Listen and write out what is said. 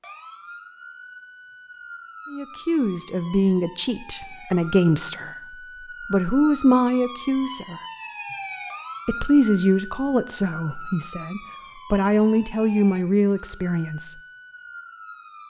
Me accused of being a cheat and a gamester. But who is my accuser? It pleases you to call it so, he said, but I only tell you my real experience.